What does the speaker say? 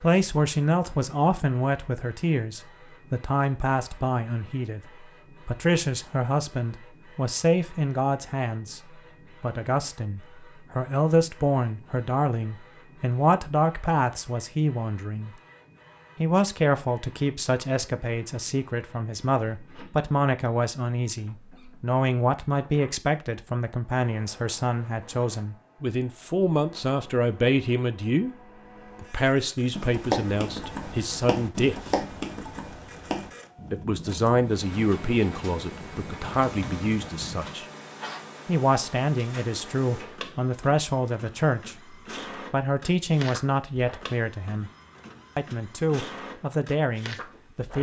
place where she knelt was often wet with her tears. The time passed by unheeded. Patricius, her husband, was safe in God's hands. But Augustine, her eldest born, her darling, in what dark paths was he wandering? He was careful to keep such escapades a secret from his mother, but Monica was uneasy, knowing what might be expected from the companions her son had chosen. Within 4 months after I bade him adieu, the Paris newspapers announced his sudden death. It was designed as a European closet, but could hardly be used as such. He was standing, it is true, on the threshold of the church, but her teaching was not yet clear to him. Excitement, too, of the daring, the